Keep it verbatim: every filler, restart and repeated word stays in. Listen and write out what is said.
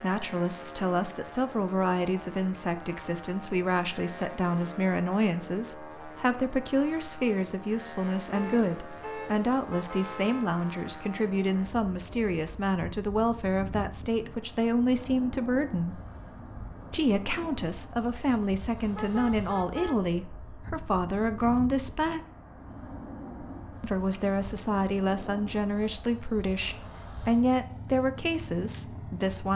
Naturalists tell us that several varieties of insect existence we rashly set down as mere annoyances have their peculiar spheres of usefulness and good, and doubtless these same loungers contribute in some mysterious manner to the welfare of that state which they only seem to burden. Gee, a countess, of a family second to none in all Italy, her father a grand d'Espagne! Never was there a society less ungenerously prudish, and yet there were cases, this one